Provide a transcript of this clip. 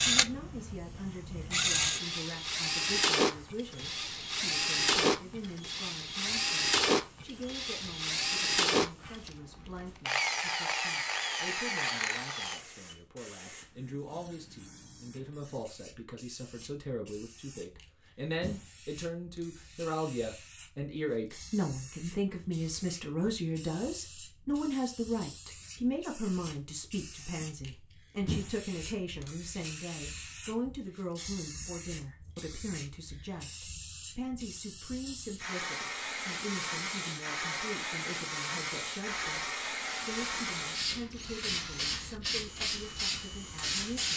He had not as yet undertaken to act in direct opposition to his wishes. He was instinctive in inscribed nonsense. She gazed at moments with a sort of incredulous blankness at this fact. They couldn't have to laugh at that stranger, poor lad, and drew all his teeth, and gave him a false set because he suffered so terribly with toothache. And then it turned to neuralgia and earache. No one can think of me as Mr. Rosier does. No one has the right. He made up her mind to speak to Pansy, and she took an occasion on the same day, going to the girl's room before dinner, but appearing to suggest. Pansy's supreme simplicity, an innocence even more complete than Isabel had yet judged it, gave to the most tentative inquiry something of the effect of an admonition.